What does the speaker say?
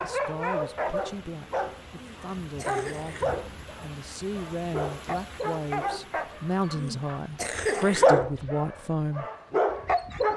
The sky was pitchy black, it thundered and lightened, and the sea ran in black waves, mountains high, crested with white foam.